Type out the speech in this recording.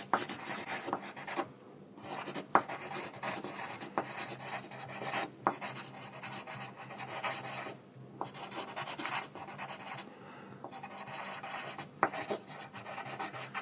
(no speech)